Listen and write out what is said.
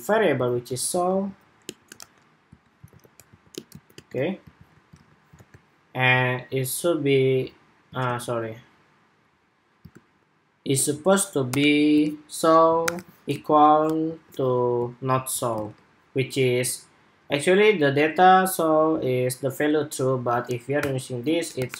variable which is sol. Okay, and it should be it's supposed to be sol equal to not sol, which is actually the data sol is the value true, but if we are using this, it's